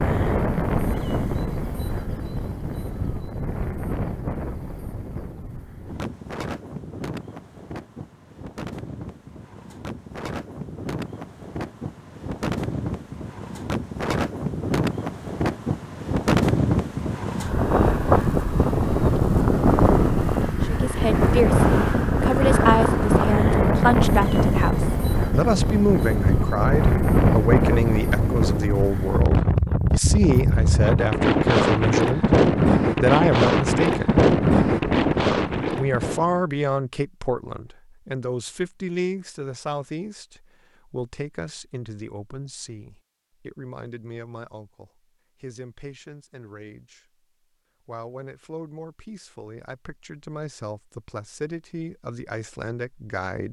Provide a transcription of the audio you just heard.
Fiercely, covered his eyes with his hand, and plunged back into the house. "Let us be moving," I cried, awakening the echoes of the old world. "You see," I said, after careful measurement, "that I am not mistaken. We are far beyond Cape Portland, and those 50 leagues to the southeast will take us into the open sea." It reminded me of my uncle, his impatience and rage, while when it flowed more peacefully, I pictured to myself the placidity of the Icelandic guide